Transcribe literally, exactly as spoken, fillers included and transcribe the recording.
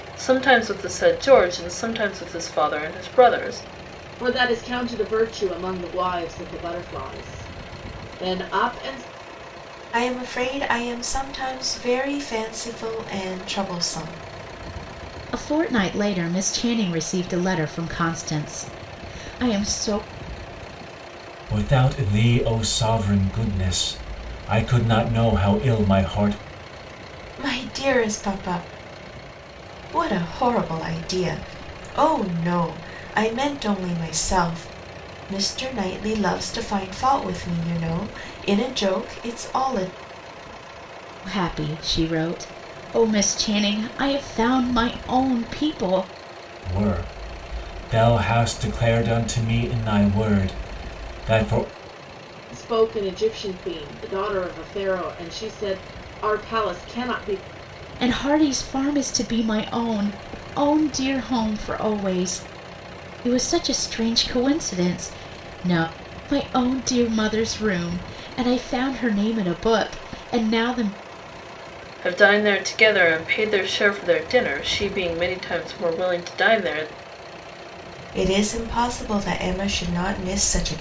sometimes with the said George, and sometimes with his father and his brothers. For that is counted a virtue among the wives of the butterflies. Then up and... I am afraid I am sometimes very fanciful and troublesome. A fortnight later, Miss Channing received a letter from Constance. I am so... Without thee, O sovereign goodness, I could not know how ill my heart... My dearest Papa, what a horrible idea. Oh no, I meant only myself. Mister Knightley loves to find fault with me, you know. In a joke, it's all a... Happy, she wrote. Oh, Miss Channing, I have found my own people. Were, thou hast declared unto me in thy word, that for... Spoke an Egyptian queen, the daughter of a pharaoh, and she said, our palace cannot be... And Hardy's farm is to be my own, own dear home for always. It was such a strange coincidence. No, my own dear mother's room, and I found her name in a book, and now the... have dined there together and paid their share for their dinner, she being many times more willing to dine there. It is impossible that Emma should not miss such a